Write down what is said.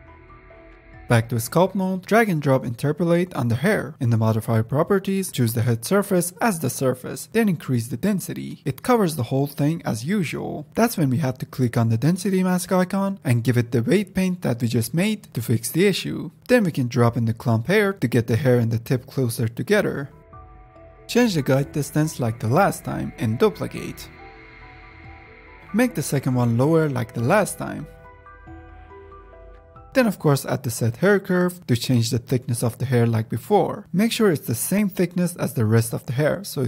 Back to sculpt mode, drag and drop interpolate on the hair. In the modifier properties, choose the head surface as the surface, then increase the density. It covers the whole thing as usual. That's when we have to click on the density mask icon and give it the weight paint that we just made to fix the issue. Then we can drop in the clump hair to get the hair and the tip closer together. Change the guide distance like the last time and duplicate. Make the second one lower like the last time. Then of course add the set hair curve to change the thickness of the hair like before. Make sure it's the same thickness as the rest of the hair so